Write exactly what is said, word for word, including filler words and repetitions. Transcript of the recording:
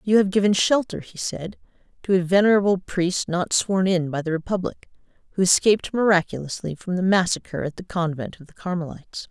"You have given shelter," he said, "to a venerable priest not sworn in by the Republic, who escaped miraculously from the massacre at the convent of the Carmelites."